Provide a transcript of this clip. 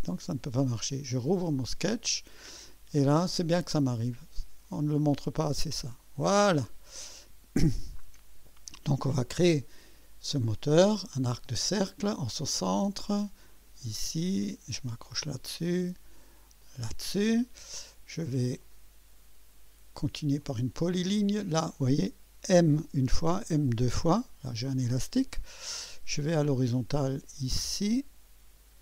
Donc ça ne peut pas marcher. Je rouvre mon sketch et là c'est bien que ça m'arrive. On ne le montre pas assez ça. Voilà. Donc on va créer ce moteur, un arc de cercle en son centre. Ici, je m'accroche là-dessus, là-dessus. Je vais continuer par une polyligne. Là, vous voyez, M une fois, M deux fois. Là, j'ai un élastique. Je vais à l'horizontale ici.